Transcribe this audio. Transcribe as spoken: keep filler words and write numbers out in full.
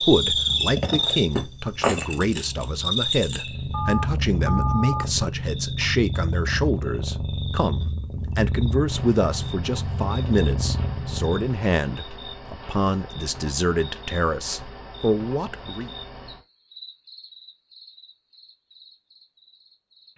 would, like the king, touch the greatest of us on the head, and touching them make such heads shake on their shoulders. Come and converse with us for just five minutes, sword in hand, upon this deserted terrace. For what reason?